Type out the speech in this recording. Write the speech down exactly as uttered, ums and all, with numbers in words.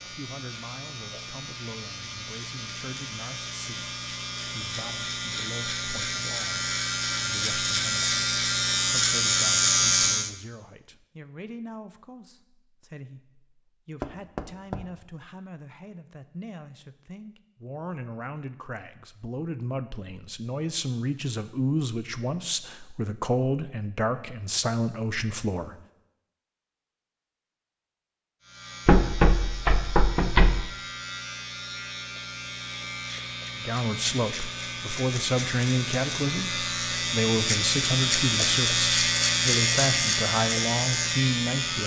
a few hundred miles of tumbled lowland embracing the turgid Nares Sea, whose bottom is the lowest point of all of the Western Hemisphere, some thirty thousand feet below the zero height. "You're ready now, of course," said he. "You've had time enough to hammer the head of that nail, I should think." Worn and rounded crags, bloated mud plains, noisome reaches of ooze which once were the cold and dark and silent ocean floor. Downward slope. Before the subterranean cataclysm, they were within six hundred feet of the surface. They lay fastened to high, long, keen knife